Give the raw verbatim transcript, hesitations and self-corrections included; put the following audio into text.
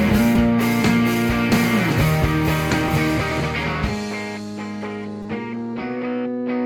(no speech)